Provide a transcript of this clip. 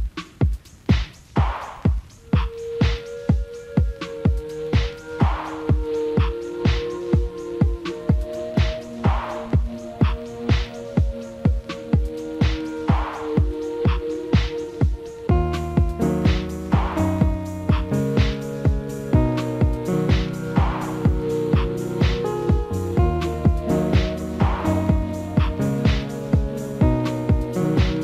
(no speech)